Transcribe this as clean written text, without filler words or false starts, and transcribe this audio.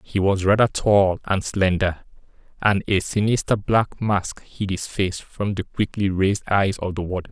He was rather tall and slender, and a sinister black mask hid his face from the quickly raised eyes of the warden.